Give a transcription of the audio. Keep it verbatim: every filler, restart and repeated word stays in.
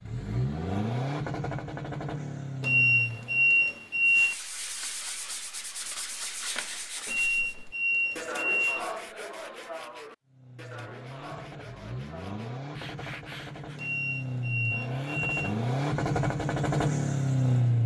(no speech)